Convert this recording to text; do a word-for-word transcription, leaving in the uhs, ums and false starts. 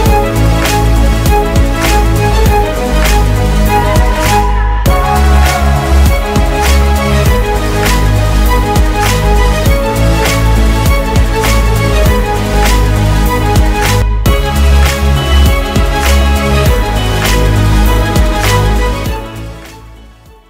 (no speech)